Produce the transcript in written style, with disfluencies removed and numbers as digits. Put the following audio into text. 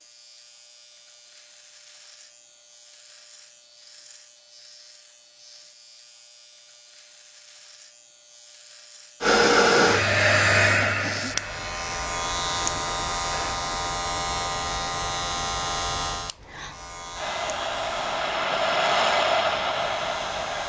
(no speech)